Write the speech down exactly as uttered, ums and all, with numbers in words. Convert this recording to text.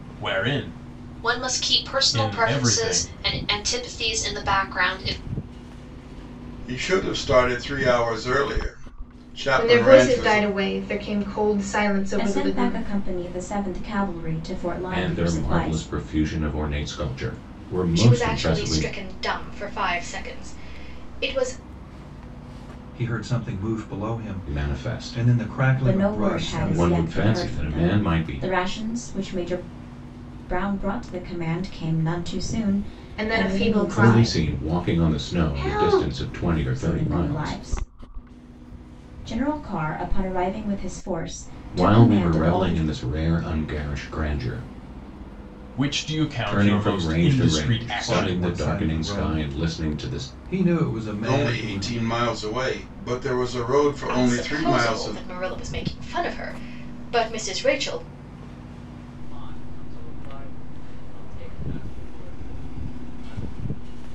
Wherein? One must keep personal in preferences everything. and antipathies in the background. If he should have started three hours earlier. Chaplain when their voices died away, there came cold silence over I the lagoon. I sent back a company of the seventh Cavalry to Fort Lyon and for supplies. And their marvelous profusion of ornate sculpture were most She was actually stricken dumb for five seconds. It was... He heard something move below him. Manifest. And in the crackling no of brush... One would fancy that a man might be. The rations, which Major Brown brought to the command, came none too soon. And then and a feeble cry. Clearly seen walking on the snow at a distance of twenty or thirty miles. Lives. General Carr, upon arriving with his force, while we were reveling in this rare, ungarish grandeur, which do you count turning from range to range, studying the darkening sky and listening to this, he knew it was a man only eighteen miles away, but there was a road for only three miles. Of... that Marilla was making fun of her, but Missus Rachel.